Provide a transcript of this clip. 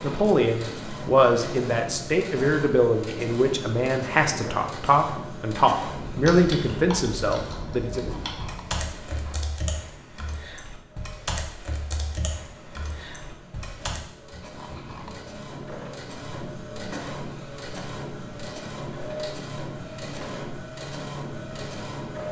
Napoleon was in that state of irritability in which a man has to talk, and talk, merely to convince himself that he's a...